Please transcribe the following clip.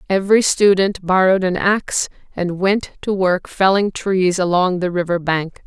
Every student borrowed an axe and went to work felling trees along the river bank.